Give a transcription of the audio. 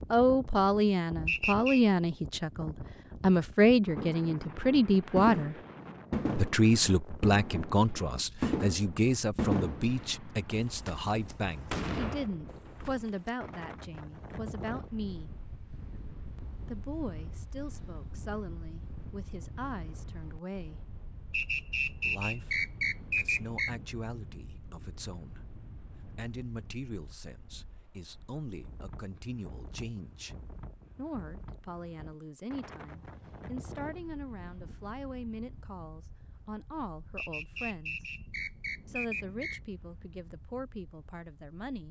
"Oh, Pollyanna, Pollyanna," he chuckled, "I'm afraid you're getting into pretty deep water." The trees look black in contrast as you gaze up from the beach against the high bank. He didn't. 'Twasn't about that, Jamie. 'Twas about me. The boy still spoke sullenly, with his eyes turned away. Life has no actuality of its own, and in material sense is only a continual change. Nor did Pollyanna lose any time in starting on a round of flyaway minute calls on all her old friends, so that the rich people could give the poor people part of their money